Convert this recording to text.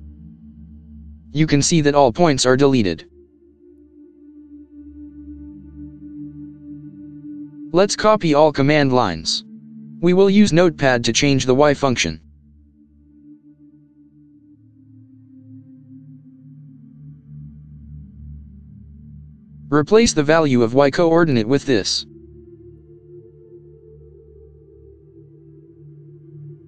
You can see that all points are deleted. Let's copy all command lines. We will use Notepad to change the Y function. Replace the value of Y coordinate with this.